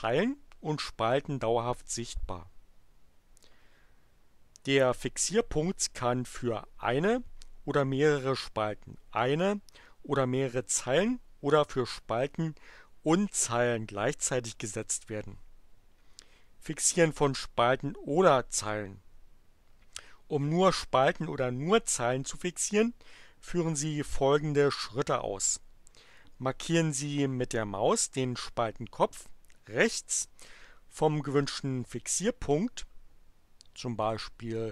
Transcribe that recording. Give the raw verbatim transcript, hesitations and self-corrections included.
Krallen und Spalten dauerhaft sichtbar. Der Fixierpunkt kann für eine oder mehrere Spalten, eine oder mehrere Zeilen oder für Spalten und Zeilen gleichzeitig gesetzt werden. Fixieren von Spalten oder Zeilen. Um nur Spalten oder nur Zeilen zu fixieren, führen Sie folgende Schritte aus. Markieren Sie mit der Maus den Spaltenkopf rechts vom gewünschten Fixierpunkt, zum Beispiel